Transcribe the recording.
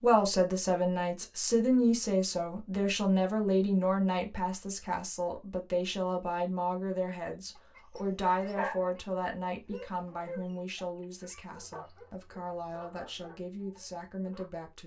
"Well," said the 7 knights, "sithen ye say so, there shall never lady nor knight pass this castle, but they shall abide maugre their heads, or die therefore till that night be come by whom we shall lose this castle of Carlisle that shall give you the sacrament of baptism."